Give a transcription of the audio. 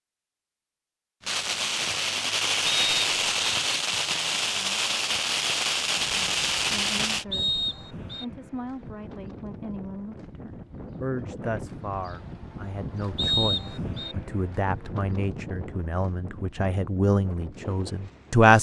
And to smile brightly when anyone looked at her. Urged thus far, I had no choice but to adapt my nature to an element which I had willingly chosen, to ask